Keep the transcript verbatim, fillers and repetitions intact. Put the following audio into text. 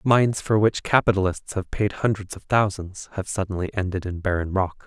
Mines for which capitalists have paid hundreds of thousands have suddenly ended in barren rock.